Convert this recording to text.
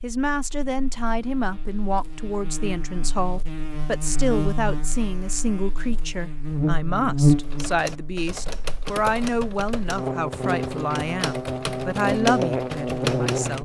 His master then tied him up and walked towards the entrance hall, but still without seeing a single creature. "I must," sighed the beast, "for I know well enough how frightful I am, but I love you better than myself."